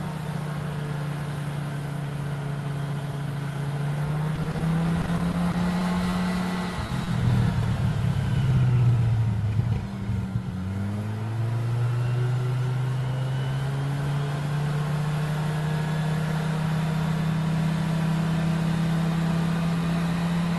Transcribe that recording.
(no speech)